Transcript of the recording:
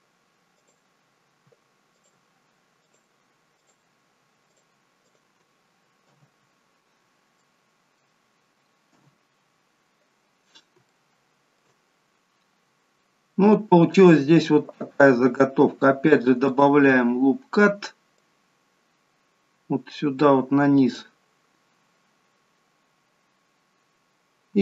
Ну вот получилась здесь вот такая заготовка. Опять же добавляем loop cut. Вот сюда вот на низ.